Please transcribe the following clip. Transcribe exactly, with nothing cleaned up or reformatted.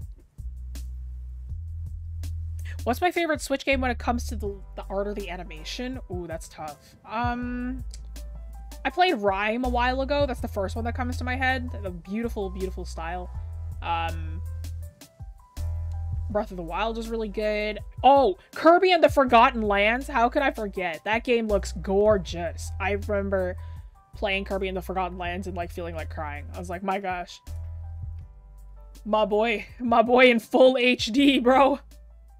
What's my favorite Switch game when it comes to the, the art or the animation? Ooh, that's tough. Um, I played Rime a while ago. That's the first one that comes to my head. The beautiful, beautiful style. Um, Breath of the Wild is really good. Oh, Kirby and the Forgotten Lands. How could I forget? That game looks gorgeous. I remember playing Kirby and the Forgotten Lands and like feeling like crying. I was like, my gosh. My boy. My boy in full H D, bro.